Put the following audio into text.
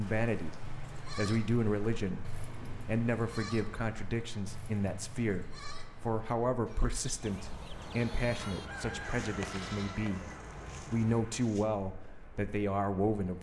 vanity, as we do in religion, and never forgive contradictions in that sphere, for however persistent and passionate such prejudices may be, we know too well that they are woven of